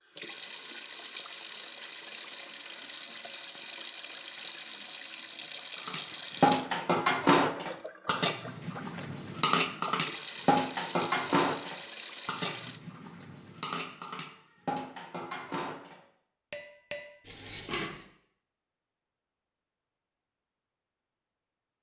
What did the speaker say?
(no speech)